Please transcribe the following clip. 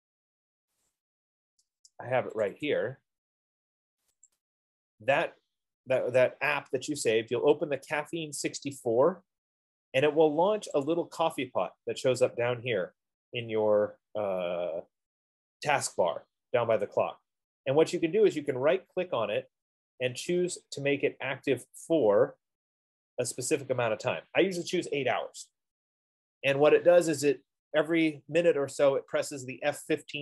I have it right here. That app that you saved, you'll open the Caffeine 64 and it will launch a little coffee pot that shows up down here in your taskbar down by the clock. And what you can do is you can right click on it and choose to make it active for a specific amount of time. I usually choose 8 hours. And what it does is every minute or so, it presses the F15